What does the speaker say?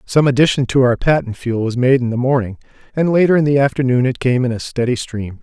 Some addition to our patent fuel was made in the morning, and later in the afternoon it came in a steady stream.